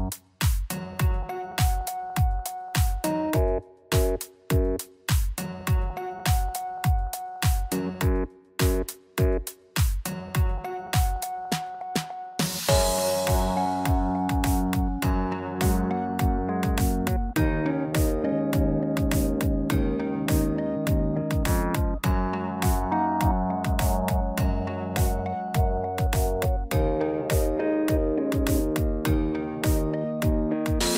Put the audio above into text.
(no speech)